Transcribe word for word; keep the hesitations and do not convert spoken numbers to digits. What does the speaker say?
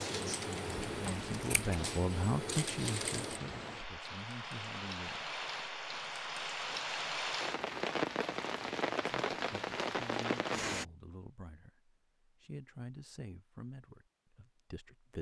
Go back, Bob. How could you? A little brighter. She had tried to save from Edward of District